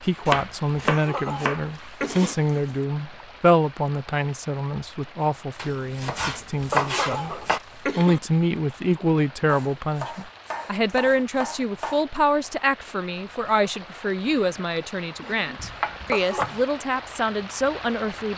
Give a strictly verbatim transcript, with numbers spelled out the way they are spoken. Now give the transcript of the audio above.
Pequots on the Connecticut border, sensing their doom, fell upon the tiny settlements with awful fury in sixteen thirty-seven, only to meet with equally terrible punishment. I had better entrust you with full powers to act for me, for I should prefer you as my attorney to grant. Curious, little taps sounded so unearthly